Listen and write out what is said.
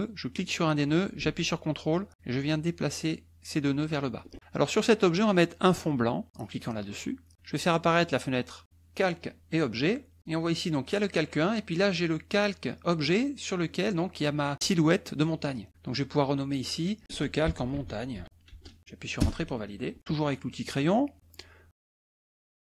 je clique sur un des nœuds, j'appuie sur CTRL, et je viens déplacer ces deux nœuds vers le bas. Alors sur cet objet, on va mettre un fond blanc, en cliquant là-dessus. Je vais faire apparaître la fenêtre calque et objet, et on voit ici donc il y a le calque 1, et puis là j'ai le calque objet sur lequel donc il y a ma silhouette de montagne. Donc je vais pouvoir renommer ici ce calque en montagne. J'appuie sur Entrée pour valider, toujours avec l'outil crayon.